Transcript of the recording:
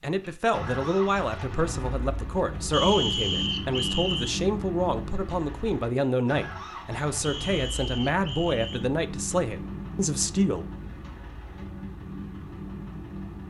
And it befell that a little while after Percival had left the court, Sir Owen came in, and was told of the shameful wrong put upon the queen by the unknown knight, and how Sir Kay had sent a mad boy after the knight to slay him, of steel.